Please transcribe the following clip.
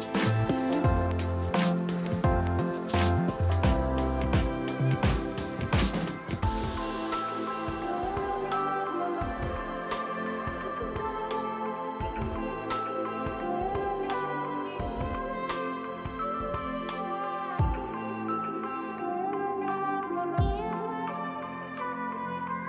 (no speech)